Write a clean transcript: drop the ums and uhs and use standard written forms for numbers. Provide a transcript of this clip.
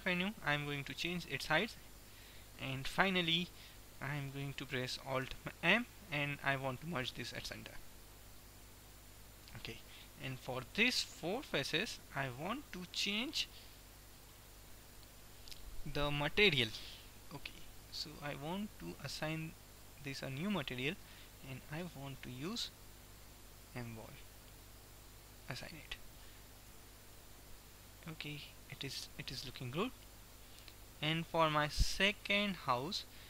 menu, I'm going to change its height, and finally I'm going to press Alt M and I want to merge this at center. Okay, and for this 4 faces I want to change the material. Okay, so I want to assign this a new material and I want to use MWall. Assign it. Okay, it is looking good. And for my second house,